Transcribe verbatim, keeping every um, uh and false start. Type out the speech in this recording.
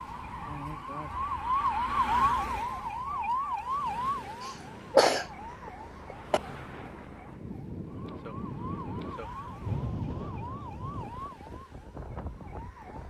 (no speech)